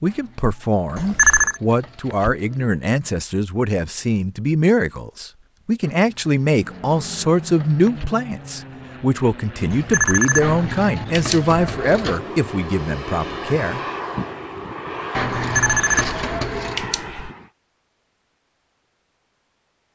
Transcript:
we can perform what to our ignorant ancestors would have seemed to be miracles. We can actually make all sorts of new plants, which will continue to breed their own kind and survive forever if we give them proper care.